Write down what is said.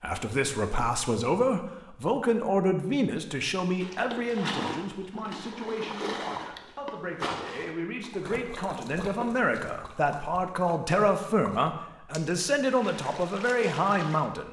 After this repast was over, Vulcan ordered Venus to show me every indulgence which my situation required. At the break of day, we reached the great continent of America, that part called Terra Firma, and descended on the top of a very high mountain.